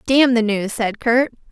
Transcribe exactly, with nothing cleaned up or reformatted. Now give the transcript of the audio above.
Damn the news, said Kurt.